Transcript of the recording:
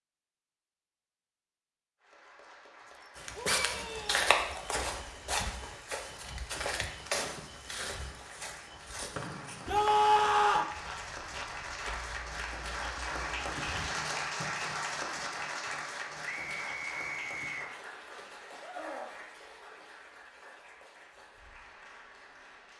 (no speech)